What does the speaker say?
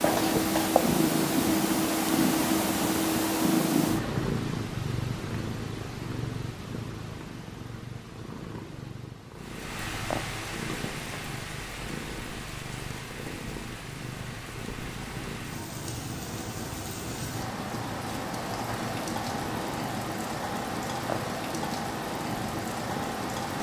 (no speech)